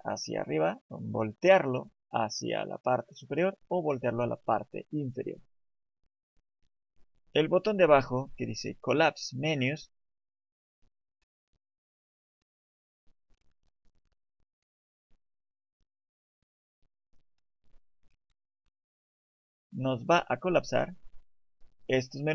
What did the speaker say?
hacia arriba, voltearlo hacia la parte superior o voltearlo a la parte inferior. El botón de abajo que dice Collapse Menus nos va a colapsar estos menús